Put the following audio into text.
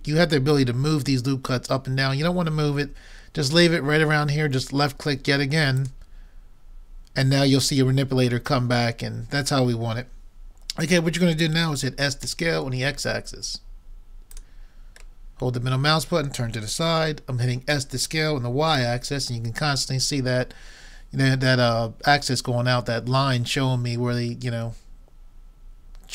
You have the ability to move these loop cuts up and down. You don't want to move it. Just leave it right around here. Just left click yet again. And now you'll see your manipulator come back, and that's how we want it. Okay, what you're going to do now is hit S to scale on the X-axis. Hold the middle mouse button, turn to the side. I'm hitting S to scale on the Y-axis, and you can constantly see that, that axis going out, that line showing me where they,